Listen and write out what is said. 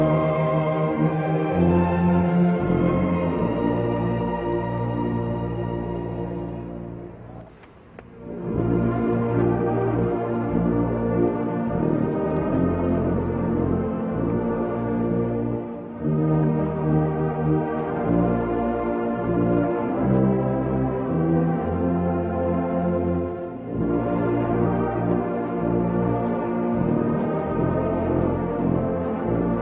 (no speech)